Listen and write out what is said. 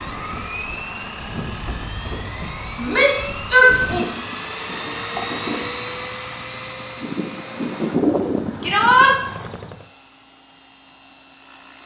Mr. Pink! Get off!